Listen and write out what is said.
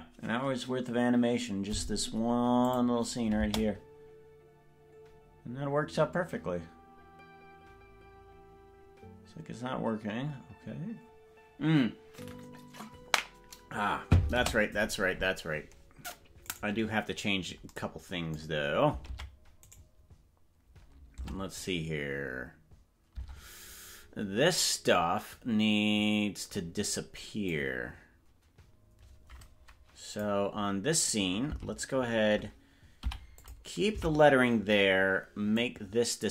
An hour's worth of animation, just this one little scene right here. And that works out perfectly. Looks like it's not working. Okay. Ah, that's right, that's right, that's right. I do have to change a couple things, though. Let's see here. This stuff needs to disappear. So on this scene, let's go ahead, keep the lettering there, make this